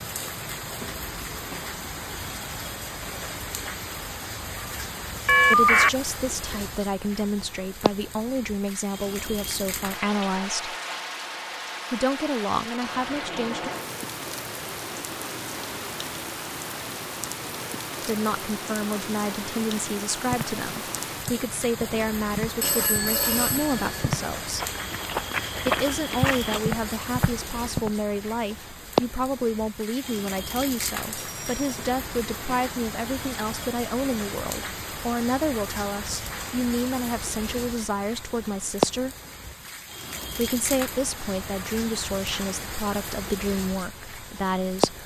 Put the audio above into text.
But it is just this type that I can demonstrate by the only dream example which we have so far analyzed. We don't get along, and I haven't exchanged. Did not confirm or deny the tendencies ascribed to them. We could say that they are matters which the dreamers do not know about themselves. It isn't only that we have the happiest possible married life. You probably won't believe me when I tell you so, but his death would deprive me of everything else that I own in the world. Or another will tell us, you mean that I have sensual desires toward my sister? We can say at this point that dream distortion is the product of the dream work. That is,